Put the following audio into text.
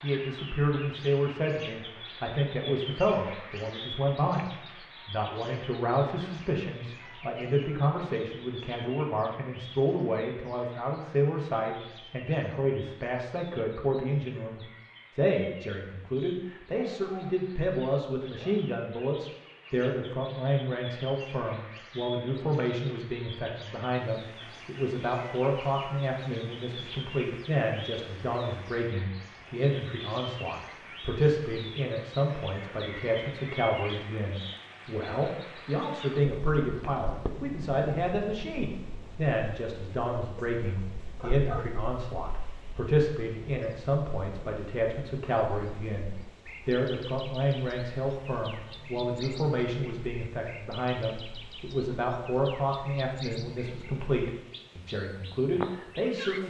he had disappeared when the sailor said to him, "I think that was the fellow, the one that just went by." Not wanting to arouse his suspicions, I ended the conversation with a casual remark and then strolled away until I was out of the sailor's sight, and then hurried as fast as I could toward the engine room. "Say," Jerry concluded, "they certainly did pebble us with machine gun bullets." There the front line ranks held firm, while the new formation was being effected behind them. It was about 4 o'clock in the afternoon when this was complete. Then, just as dawn was breaking, the infantry onslaught, participated in at some points by detachments of cavalry, began. "Well, the officer being a pretty good pilot, we decided to have that machine." Then, just as dawn was breaking, the infantry onslaught, participated in at some points by detachments of cavalry, began. There the front line ranks held firm, while the new formation was being effected behind them. It was about 4 o'clock in the afternoon when this was complete. Jerry concluded, "They certainly